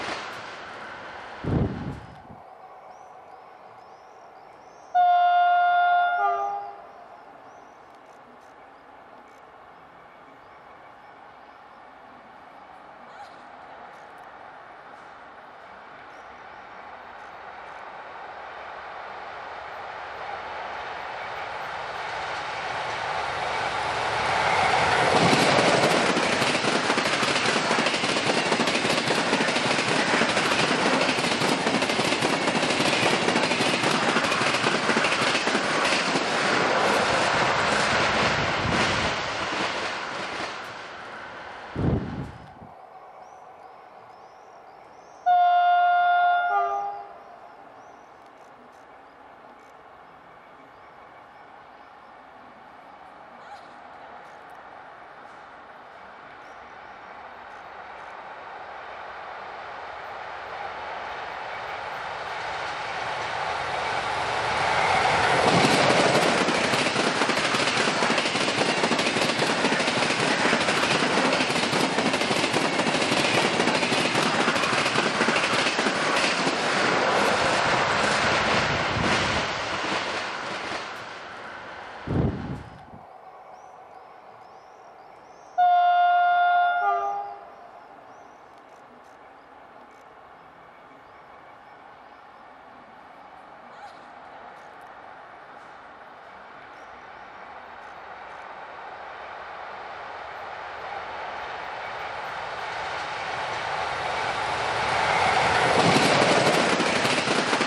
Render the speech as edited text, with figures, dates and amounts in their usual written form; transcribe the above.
(no speech)